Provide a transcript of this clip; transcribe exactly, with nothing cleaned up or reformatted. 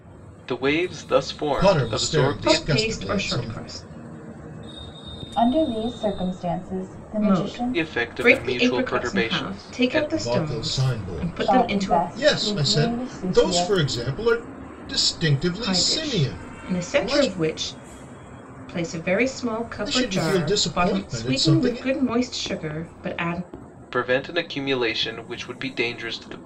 The waves thus formed absorb the paste or short course. Under these circumstances, the magician the effect of break mutual perturbation. Take out the stones and put them into a... Yes, I said, those, for example, are distinctively simian. In the center what? of which, place a very small cup or jar, bottom sweetened with good moist sugar, but add... Prevent an accumulation which would be dangerous to the